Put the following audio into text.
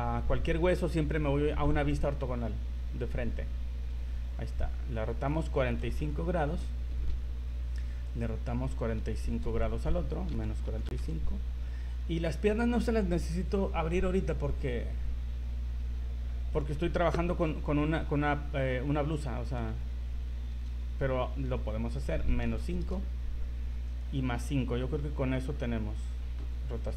a cualquier hueso siempre me voy a una vista ortogonal de frente. Ahí está, le rotamos 45 grados, le rotamos 45 grados al otro, menos 45, y las piernas no se las necesito abrir ahorita porque estoy trabajando con una blusa, o sea, pero lo podemos hacer, menos 5 y más 5, yo creo que con eso tenemos rotación.